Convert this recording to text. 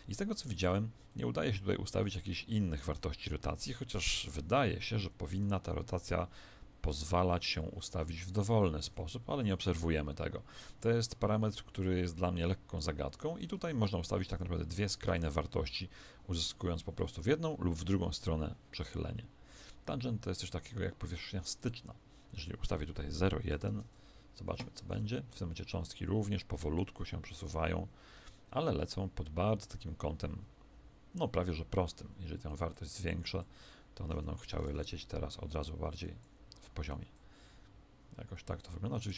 I z tego co widziałem, nie udaje się tutaj ustawić jakichś innych wartości rotacji, chociaż wydaje się, że powinna ta rotacja pozwalać się ustawić w dowolny sposób, ale nie obserwujemy tego. To jest parametr, który jest dla mnie lekką zagadką i tutaj można ustawić tak naprawdę dwie skrajne wartości, uzyskując po prostu w jedną lub w drugą stronę przechylenie. Tangent to jest coś takiego jak powierzchnia styczna. Jeżeli ustawię tutaj 0,1, zobaczmy co będzie. W tym momencie cząstki również powolutku się przesuwają, ale lecą pod bardzo takim kątem, no prawie że prostym. Jeżeli tę wartość zwiększę, to one będą chciały lecieć teraz od razu bardziej w poziomie. Jakoś tak to wygląda. Oczywiście